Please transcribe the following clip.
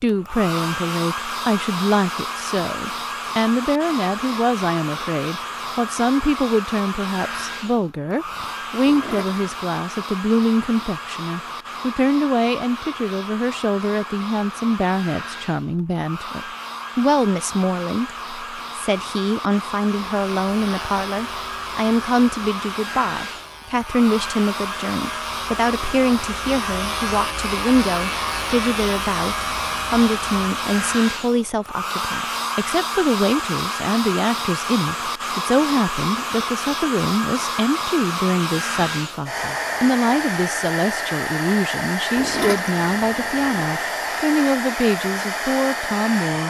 Do pray, Uncle Lake, I should like it so. And the baronet, who was, I am afraid, what some people would term perhaps vulgar, winked over his glass at the blooming confectioner, who turned away and tittered over her shoulder at the handsome baronet's charming banter. "Well, Miss Moreland," said he, on finding her alone in the parlour, "I am come to bid you good-bye." Catherine wished him a good journey. Without appearing to hear her, he walked to the window, fidgeted about, hummed a tune, and seemed wholly self-occupied. Except for the waiters and the actors in it so happened that the supper-room was empty during this sudden bustle. In the light of this celestial illusion, she stood now by the piano, turning over the pages of poor Tom Moore